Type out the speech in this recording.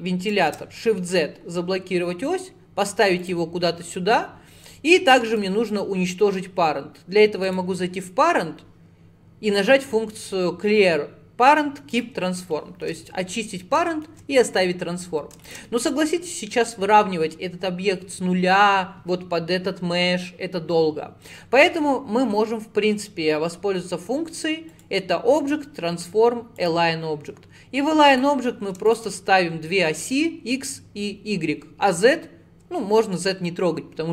вентилятор, Shift-Z, заблокировать ось, поставить его куда-то сюда. И также мне нужно уничтожить parent. Для этого я могу зайти в parent и нажать функцию clear parent, keep transform. То есть очистить parent и оставить transform. Но согласитесь, сейчас выравнивать этот объект с нуля вот под этот mesh, это долго. Поэтому мы можем в принципе воспользоваться функцией. Это object transform align object. И в align object мы просто ставим две оси x и y. А z, ну можно z не трогать, потому